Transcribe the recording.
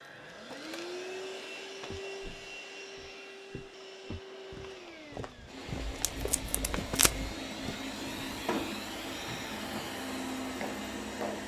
(no speech)